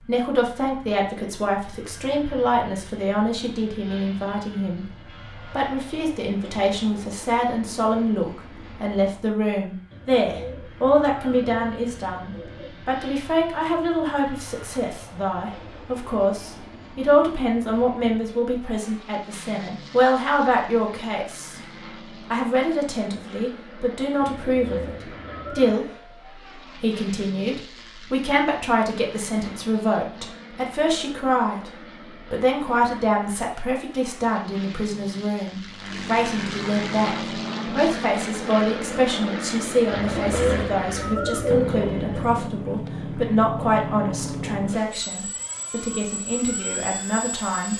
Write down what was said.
Nekhludoff thanked the advocate's wife with extreme politeness for the honour she did him in inviting him, but refused the invitation with a sad and solemn look, and left the room. There, all that can be done is done. But to be frank, I have little hope of success, though, of course, it all depends on what members will be present at the Senate. Well, how about your case? I have read it attentively, but do not approve of it. Still, he continued, we can but try to get the sentence revoked. At first she cried, but then quieted down and sat perfectly stunned in the prisoner's room, waiting to be led back. Both faces bore the expression which you see on the faces of those who have just concluded a profitable but not quite honest transaction, but to get an interview at another time